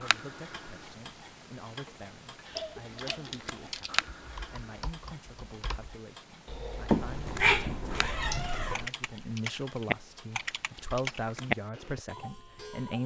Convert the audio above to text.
looked at the question in all its bearings. I resolutely attacked, and my incontrovertible calculation, I finally detected with an initial velocity of 12,000 yards per second and aimed